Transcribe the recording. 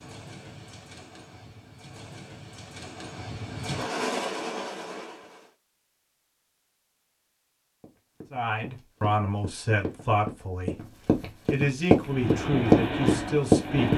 Side, Geronimo said thoughtfully, "It is equally true that you still speak